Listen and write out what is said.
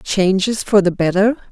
changes for the better?